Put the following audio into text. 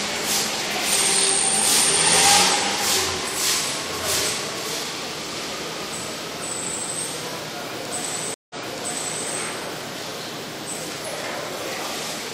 (no speech)